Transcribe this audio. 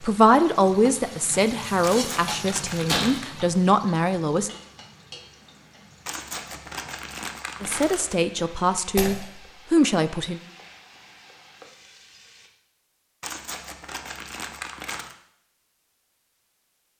Provided always that the said Harold Ashurst Tillington does not marry Lois, the said estate shall pass to... whom shall I put in?